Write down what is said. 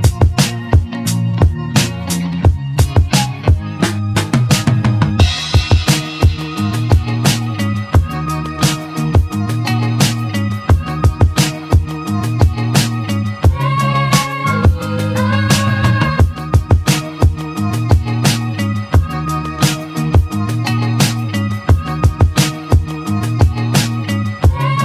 (no speech)